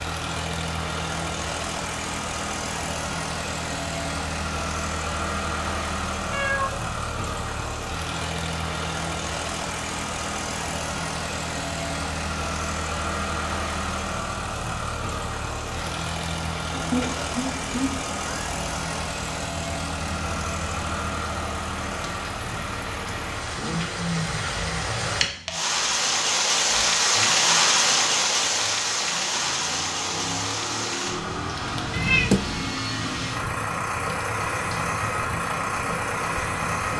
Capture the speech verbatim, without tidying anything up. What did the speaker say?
(no speech)